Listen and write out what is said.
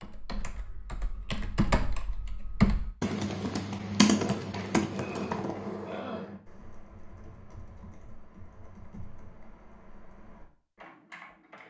(no speech)